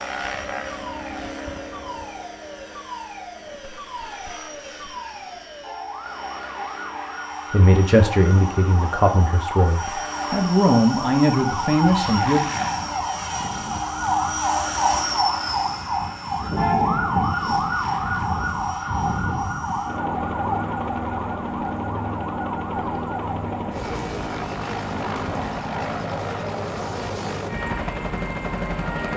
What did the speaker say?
They made a gesture indicating the Copmanhurst Road. At Rome, I entered the famous and beautiful...